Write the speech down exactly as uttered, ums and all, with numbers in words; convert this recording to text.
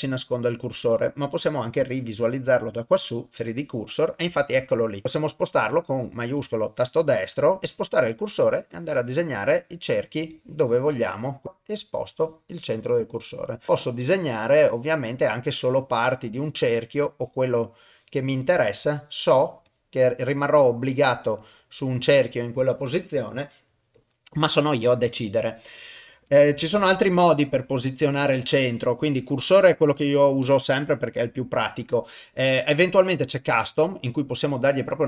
si nasconda il cursore, ma possiamo anche rivisualizzarlo da quassù, tre D cursor, e infatti eccolo lì. Possiamo spostarlo con maiuscolo tasto destro e spostare il cursore e andare a disegnare i cerchi dove vogliamo, e sposto il centro del cursore. Posso disegnare ovviamente anche solo parti di un cerchio o quello che mi interessa, so che rimarrò obbligato su un cerchio in quella posizione, ma sono io a decidere. Eh, ci sono altri modi per posizionare il centro, quindi cursore è quello che io uso sempre perché è il più pratico. Eh, eventualmente c'è custom, in cui possiamo dargli proprio